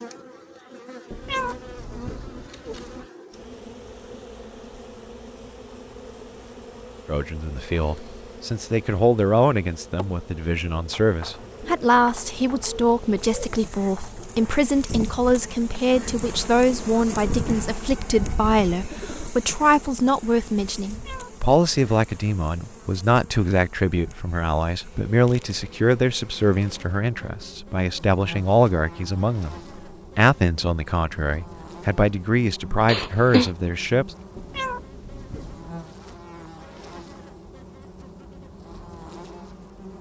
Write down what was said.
Trojans in the field, since they could hold their own against them with the division on service. At last he would stalk majestically forth, imprisoned in collars compared to which those worn by Dickens' afflicted Byler were trifles not worth mentioning. The policy of Lacedaemon was not to exact tribute from her allies, but merely to secure their subservience to her interests by establishing oligarchies among them. Athens, on the contrary, had by degrees deprived hers of their ships